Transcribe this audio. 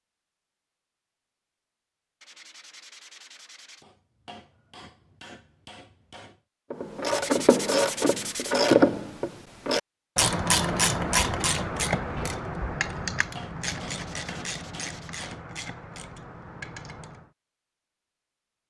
(no speech)